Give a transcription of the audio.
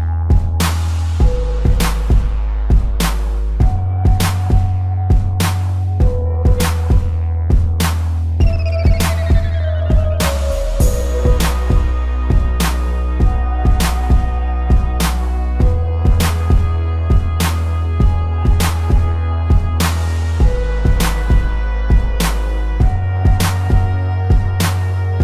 (no speech)